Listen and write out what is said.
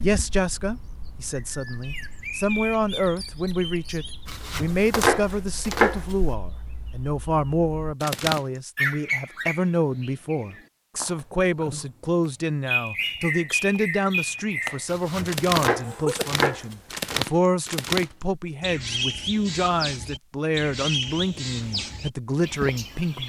Yes, Jaska, he said suddenly. Somewhere on Earth, when we reach it, we may discover the secret of Luar, and know far more about Dalius than we have ever known before. Of Quabos had closed in now, till they extended down the street for several hundred yards in close formation. A forest of great pulpy heads with huge eyes that glared unblinkingly at the glittering pink